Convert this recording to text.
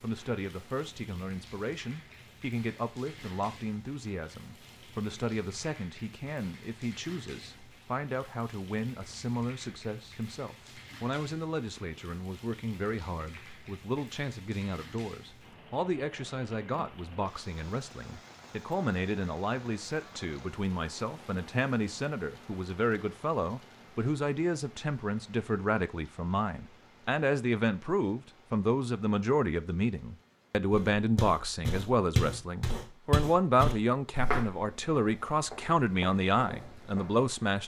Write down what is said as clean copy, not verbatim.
From the study of the first, he can learn inspiration. He can get uplift and lofty enthusiasm. From the study of the second, he can, if he chooses, find out how to win a similar success himself. When I was in the legislature and was working very hard, with little chance of getting out of doors, all the exercise I got was boxing and wrestling. It culminated in a lively set-to between myself and a Tammany senator who was a very good fellow, but whose ideas of temperance differed radically from mine, and as the event proved, from those of the majority of the meeting. I had to abandon boxing as well as wrestling, for in one bout a young captain of artillery cross-countered me on the eye, and the blow smashed